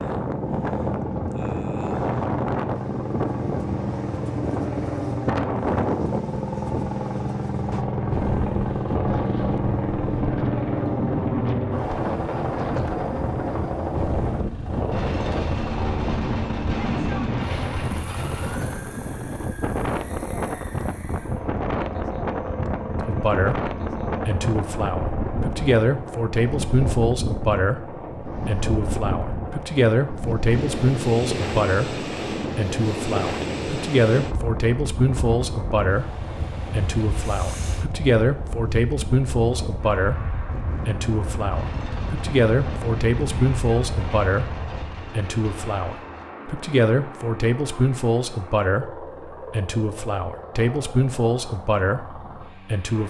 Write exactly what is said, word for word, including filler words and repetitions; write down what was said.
Butter and two of flour. Cook together four tablespoonfuls of butter and two of flour. Cook together four tablespoonfuls of butter and two of flour. Cook together four tablespoonfuls of butter and two of flour. Cook together four tablespoonfuls of butter and two of flour. Cook together four tablespoonfuls of butter and two of flour. Cook together four tablespoonfuls of butter and two of flour. Tablespoonfuls of butter and two of